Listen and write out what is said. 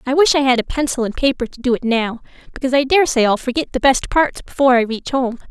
I wish I had a pencil and paper to do it now, because I dare say I'll forget the best parts before I reach home.